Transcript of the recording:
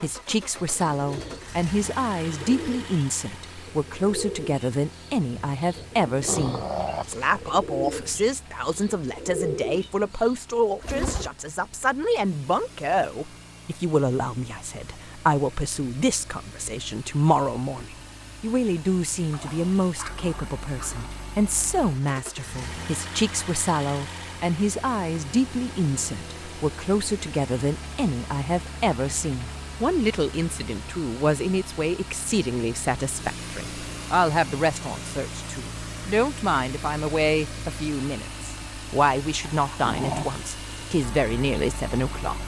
His cheeks were sallow, and his eyes, deeply inset, were closer together than any I have ever seen. Slap up offices, thousands of letters a day full of postal orders, shuts us up suddenly, and bunko. If you will allow me, I said, I will pursue this conversation tomorrow morning. You really do seem to be a most capable person, and so masterful. His cheeks were sallow, and his eyes, deeply inset, were closer together than any I have ever seen. One little incident, too, was in its way exceedingly satisfactory. I'll have the restaurant searched, too. Don't mind if I'm away a few minutes. Why we should not dine at once. 'Tis very nearly 7 o'clock.